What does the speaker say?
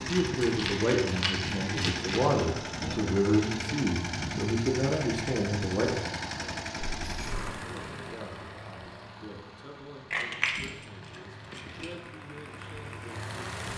He appeared that the white man was connected with the water, to rivers and seas, but he could not understand the white man.